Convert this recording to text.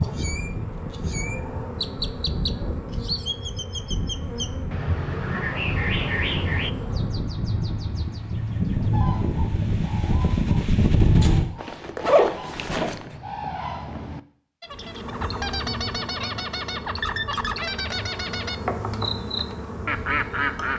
(no speech)